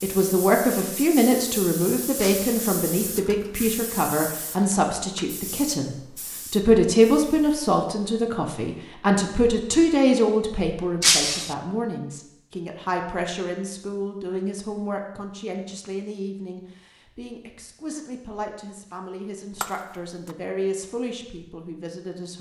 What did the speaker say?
It was the work of a few minutes to remove the bacon from beneath the big pewter cover and substitute the kitten, to put a tablespoon of salt into the coffee, and to put a 2-day-old paper in place of that morning's. Being at high pressure in school, doing his homework conscientiously in the evening, being exquisitely polite to his family, his instructors, and the various foolish people who visited his home.